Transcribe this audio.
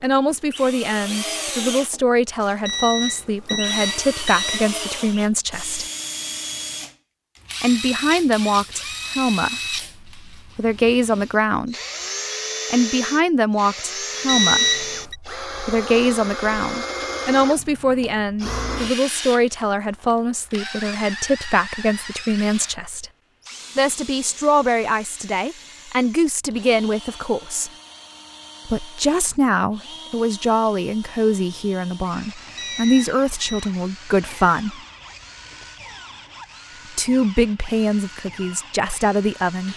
And almost before the end, the little storyteller had fallen asleep with her head tipped back against the tree man's chest. And behind them walked Helma, with her gaze on the ground. And behind them walked Helma, with her gaze on the ground. And almost before the end, the little storyteller had fallen asleep with her head tipped back against the tree man's chest. There's to be strawberry ice today, and goose to begin with, of course. But just now, it was jolly and cozy here in the barn, and these earth children were good fun. 2 big pans of cookies just out of the oven,